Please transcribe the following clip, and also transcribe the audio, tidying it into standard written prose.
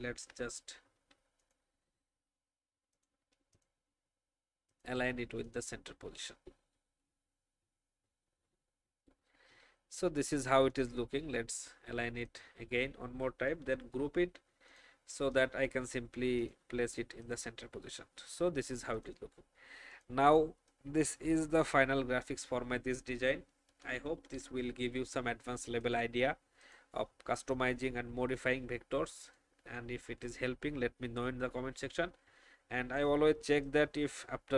let's just align it with the center position. So this is how it is looking. Let's align it again one more time, then group it so that I can simply place it in the center position. So this is how it is looking. Now this is the final graphics for this design. I hope this will give you some advanced level idea of customizing and modifying vectors, and if it is helping, let me know in the comment section. And I always check that if after